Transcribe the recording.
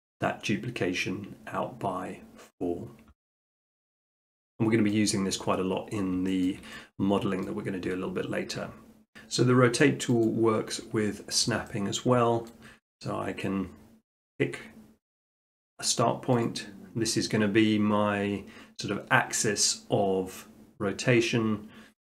that duplication out by 4. And we're going to be using this quite a lot in the modeling that we're going to do a little bit later. So the rotate tool works with snapping as well. So I can pick a start point. This is going to be my sort of axis of rotation.